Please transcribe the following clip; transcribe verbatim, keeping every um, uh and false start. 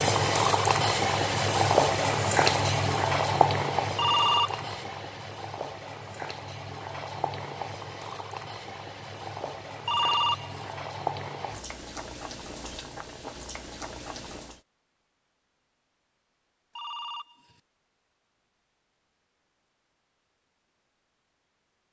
(no speech)